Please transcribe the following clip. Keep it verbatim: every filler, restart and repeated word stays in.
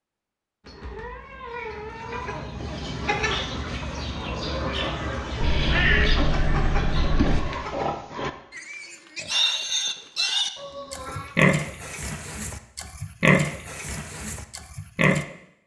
(no speech)